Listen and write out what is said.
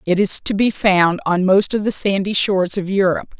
It is to be found on most of the sandy shores of Europe,